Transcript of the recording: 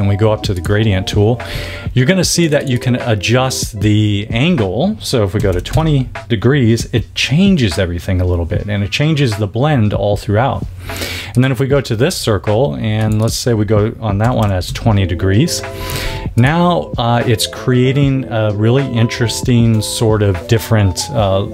and we go up to the gradient tool, you're going to see that you can adjust the angle. So if we go to 20 degrees, it changes everything a little bit, and it changes the blend all throughout. And then if we go to this circle, and let's say we go on that one as 20 degrees, now it's creating a really interesting sort of different